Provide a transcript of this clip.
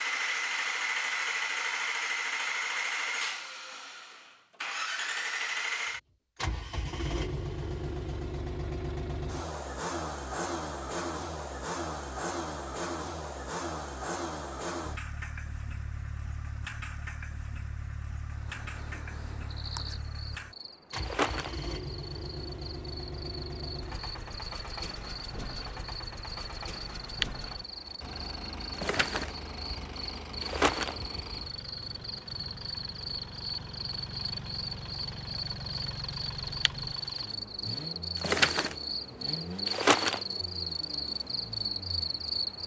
(no speech)